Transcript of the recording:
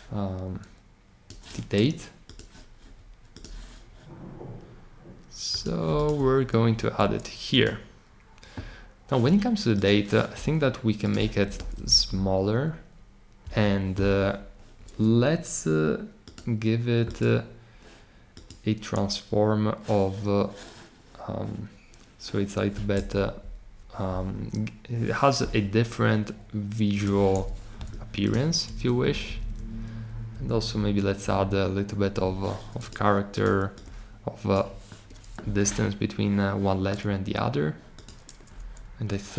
the date. So we're going to add it here. Now, when it comes to the date, I think that we can make it smaller, and let's give it a transform of so it's like better. It has a different visual appearance, if you wish, and also maybe let's add a little bit of character, of distance between one letter and the other. And I think